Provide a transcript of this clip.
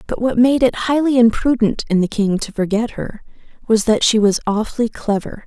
But what made it highly imprudent in the king to forget her was that she was awfully clever,